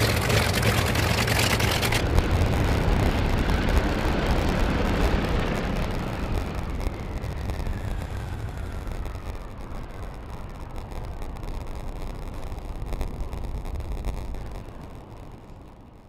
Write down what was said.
(no speech)